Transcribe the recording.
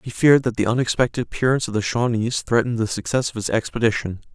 He feared that the unexpected appearance of the Shawnees threatened the success of his expedition.